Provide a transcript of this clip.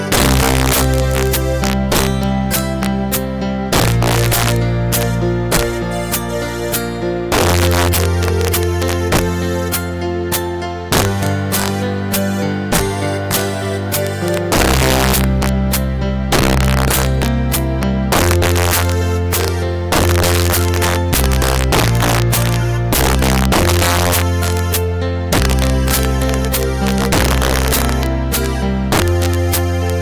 (no speech)